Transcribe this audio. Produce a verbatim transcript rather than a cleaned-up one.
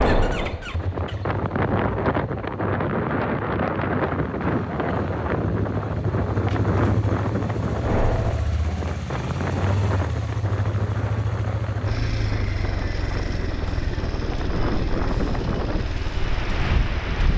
(no speech)